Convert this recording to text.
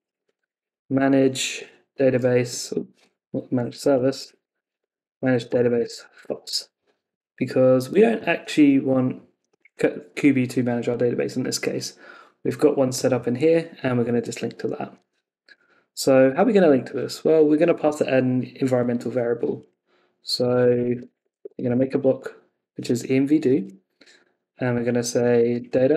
manage database, manage service, manage database false, because we don't actually want Kubi to manage our database in this case. We've got one set up in here, and we're going to just link to that. So how are we going to link to this? Well, we're going to pass it an environmental variable. So we're going to make a block which is envdo, and we're going to say data